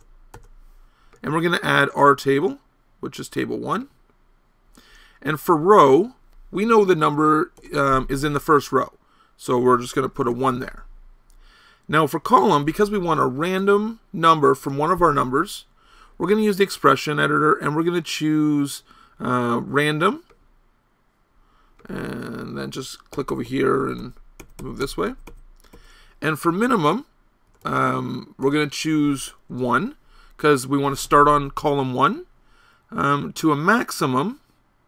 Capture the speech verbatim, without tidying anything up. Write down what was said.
And we're going to add our table, which is table one. And for row, we know the number um, is in the first row. So we're just going to put a one there. Now for column, because we want a random number from one of our numbers, we're going to use the expression editor and we're going to choose uh, random. And then just click over here and move this way. And for minimum, um, we're going to choose one because we want to start on column one. Um, to a maximum,